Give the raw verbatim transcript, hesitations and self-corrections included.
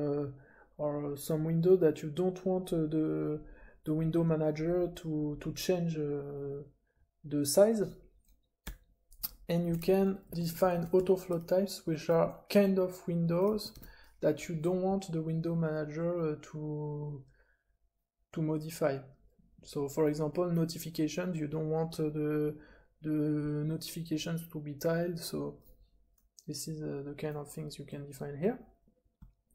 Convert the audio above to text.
uh, or some window that you don't want uh, the the window manager to to change uh, the size. And you can define auto float types, which are kind of windows that you don't want the window manager uh, to to modify. So, for example, notifications, you don't want uh, the the notifications to be tiled. So this is uh, the kind of things you can define here.